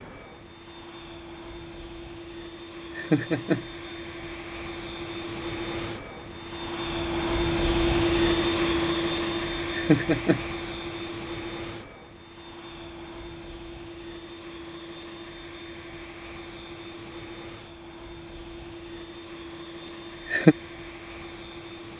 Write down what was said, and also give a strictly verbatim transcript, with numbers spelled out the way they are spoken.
(no speech)